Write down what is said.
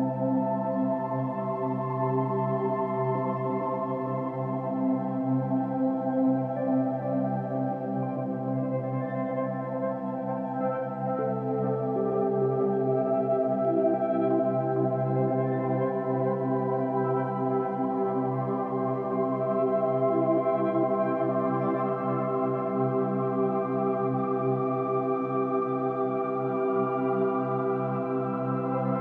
(no speech)